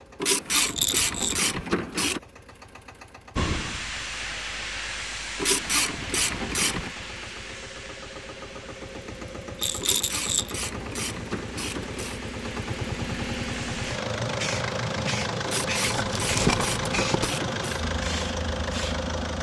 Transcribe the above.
(no speech)